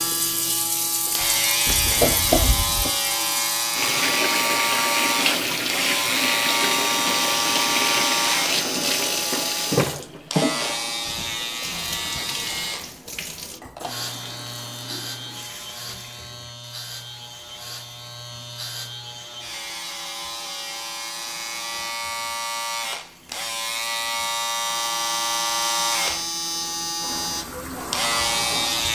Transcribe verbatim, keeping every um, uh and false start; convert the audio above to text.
(no speech)